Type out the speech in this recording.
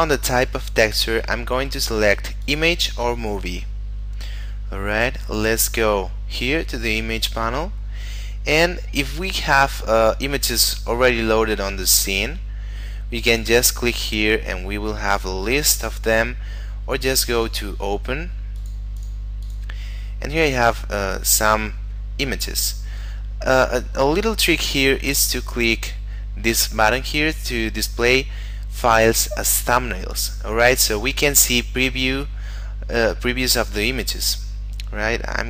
On the type of texture, I'm going to select image or movie. Alright, let's go here to the image panel, and if we have images already loaded on the scene, we can just click here and we will have a list of them, or just go to open, and here I have some images. A little trick here is to click this button here to display files as thumbnails. Alright, so we can see previews of the images. Right, I'm